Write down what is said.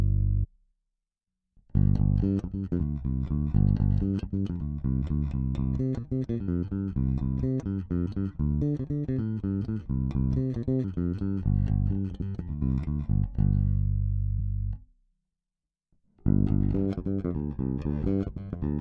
(no speech)